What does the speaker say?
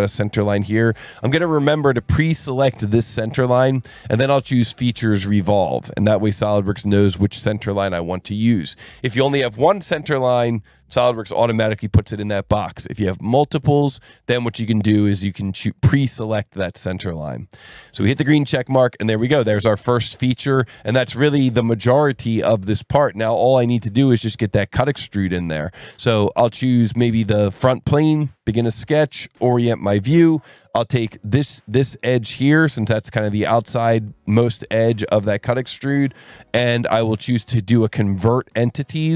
center line here. I'm going to remember to pre-select this center line, and then I'll choose features revolve, and that way SolidWorks knows which center line I want to use. If you only have one center line, SolidWorks automatically puts it in that box. If you have multiples, then what you can do is you can pre-select that center line. So we hit the green check mark, and there we go. There's our first feature, and that's really the majority of this part. Now all I need to do is just get that cut extrude in there. So I'll choose maybe the front plane, begin a sketch, orient my view. I'll take this edge here, since that's kind of the outside most edge of that cut extrude, and I will choose to do a convert entities.